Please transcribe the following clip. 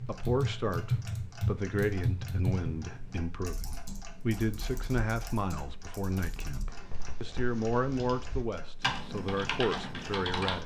A poor start, but the gradient and wind improving. We did 6.5 miles before night camp. To steer more and more to the west so that our course was very erratic.